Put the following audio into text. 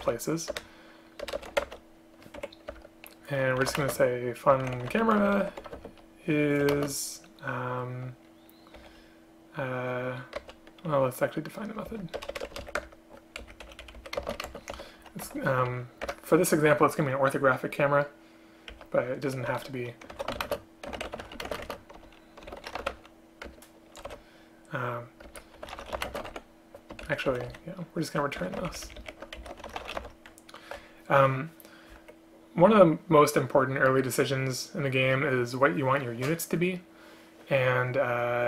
places. And we're just going to say fun camera is, well, let's actually define the method. It's, for this example, it's going to be an orthographic camera, but it doesn't have to be. Actually, yeah, we're just going to return this. One of the most important early decisions in the game is what you want your units to be, and